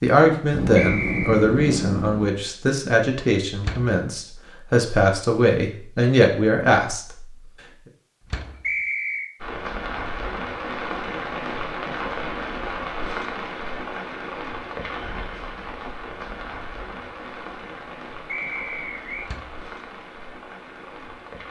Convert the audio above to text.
The argument then, or the reason on which this agitation commenced, has passed away, and yet we are asked.